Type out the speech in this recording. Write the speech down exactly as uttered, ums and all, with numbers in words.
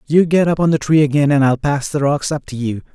You get up on the tree again and I'll pass the rocks up to you.